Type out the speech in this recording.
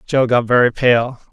Joe got very pale.